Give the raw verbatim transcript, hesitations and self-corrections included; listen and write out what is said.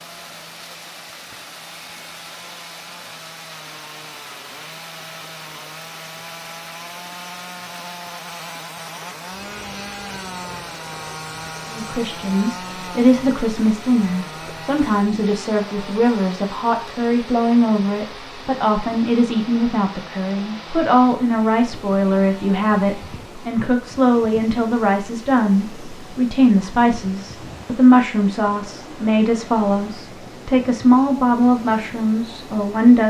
Christians, it is the Christmas dinner. Sometimes it is served with rivers of hot curry flowing over it, but often it is eaten without the curry. Put all in a rice boiler if you have it, and cook slowly until the rice is done. Retain the spices. With the mushroom sauce, made as follows. Take a small bottle of mushrooms, or one dozen